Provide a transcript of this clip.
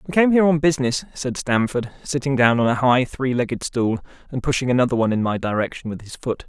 "We came here on business," said Stamford, sitting down on a high 3-legged stool and pushing another one in my direction with his foot.